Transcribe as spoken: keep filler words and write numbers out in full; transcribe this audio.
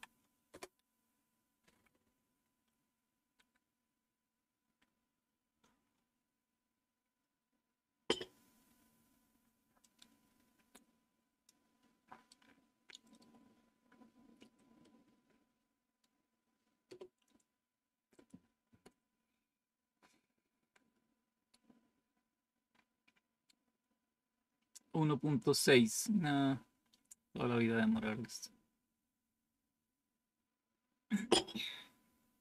uno punto seis. No, toda la vida demorar esto.